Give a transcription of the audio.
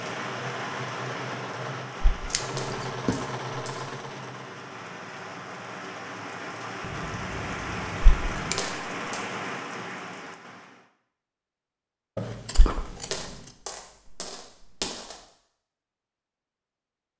(no speech)